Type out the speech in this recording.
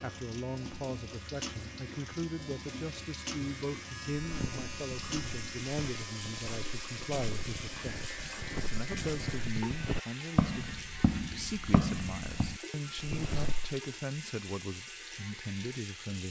After a long pause of reflection, I concluded that the justice due both to him and my fellow creatures demanded of me that I should comply with his request. "Do never boast of me upon your listed obsequious admirers, and she need not take offence at what was intended as a friendly